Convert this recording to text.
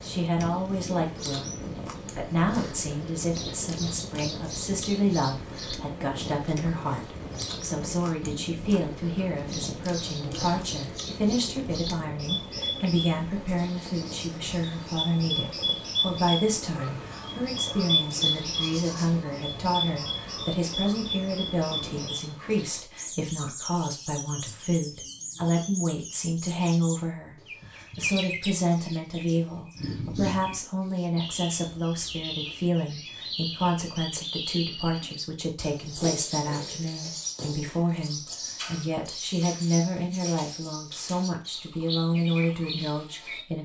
She had always liked Will, but now it seemed as if a sudden spring of sisterly love had gushed up in her heart, so sorry did she feel to hear of his approaching departure. She finished her bit of ironing and began preparing the food she was sure her father needed, for by this time her experience in the degrees of hunger had taught her that his present irritability was increased if not caused by want of food. A leaden weight seemed to hang over her, a sort of presentiment of evil, or perhaps only an excess of low-spirited feeling in consequence of the 2 departures which had taken place that afternoon before him, and yet she had never in her life longed so much to be alone in order to indulge in a